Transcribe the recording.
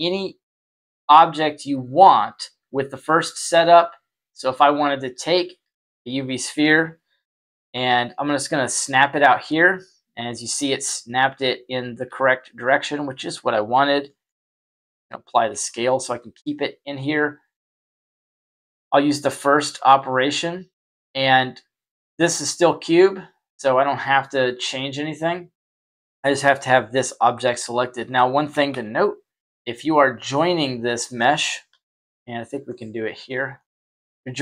any object you want with the first setup. So if I wanted to take the UV sphere and I'm just going to snap it out here, and as you see, it snapped it in the correct direction, which is what I wanted. Apply the scale so I can keep it in here. I'll use the first operation, and this is still cube, so I don't have to change anything. I just have to have this object selected. Now, one thing to note, if you are joining this mesh, and I think we can do it here.